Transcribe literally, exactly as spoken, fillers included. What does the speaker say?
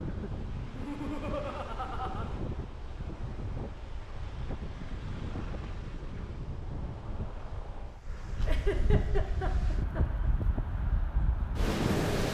(no speech)